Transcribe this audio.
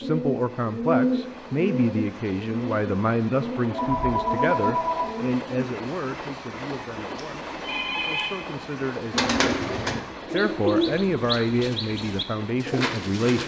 simple or complex, may be the occasion why the mind thus brings two things together, and as it were takes a view of them at once, though still considered as distinct. Therefore, any of our ideas may be the foundation of relation.